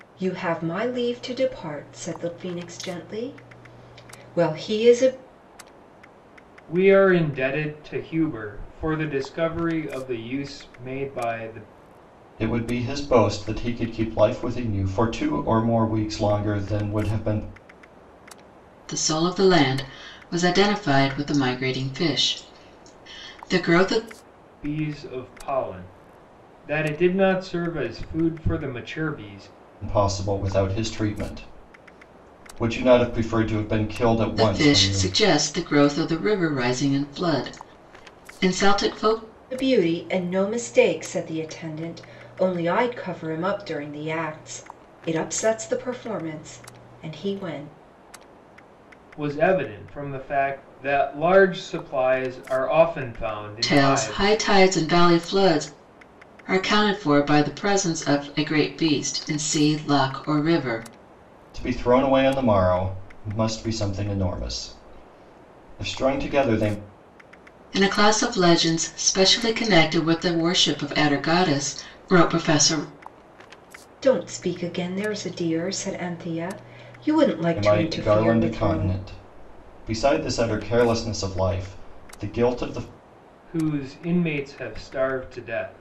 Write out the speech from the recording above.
"You have my leave to depart," said the Phoenix gently. "Well, he is a..." We are indebted to Huber for the discovery of the use made by the... It would be his boast that he could keep life within you for 2 or more weeks longer than would have been... The soul of the land was identified with the migrating fish. The growth of bees of pollen, that it did not serve as food for the mature bees. Impossible without his treatment. Would you not have preferred to have been killed at once? The fish suggests the growth of the river rising in flood. In Celtic folk... The beauty, and no mistake, said the attendant, only I'd cover him up during the acts. It upsets the performance, and he went. Was evident from the fact that large supplies are often found in hives. High tides and valley floods are accounted for by the presence of a great beast in sea, loch, or river. To be thrown away on the morrow must be something enormous. If strung together they... In a class of legends specially connected with the worship of Atargatis, wrote Professor... Don't speak again, there's a dear, said Anthea. You wouldn't like to interfere garland with the continent. Beside this utter carelessness of life, the guilt of the... whose inmates have starved to death.